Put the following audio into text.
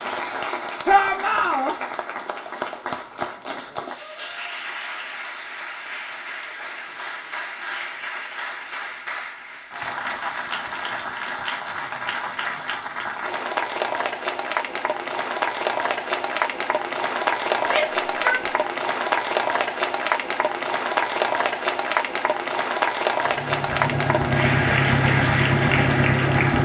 Come on.